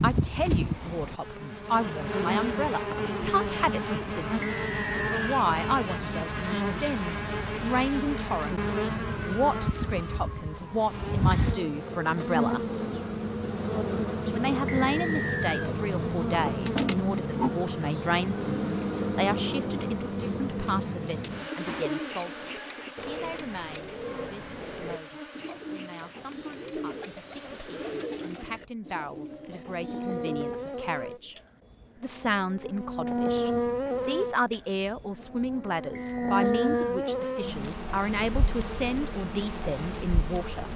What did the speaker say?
"I tell you, Lord Hopkins, I want my umbrella. Can't have it," said Simpson. "Why, I want to go to the East End. Rains in torrents." "What," screamed Hopkins, "what am I to do for an umbrella?" When they have lain in this state 3 or 4 days, in order that the water may drain from them, they are shifted into a different part of the vessel and again salted. Here they remain till the vessel is loaded, when they are sometimes cut into thick pieces and packed in barrels for the greater convenience of carriage. The sounds in codfish. These are the air or swimming bladders by means of which the fishes are enabled to ascend or descend in water.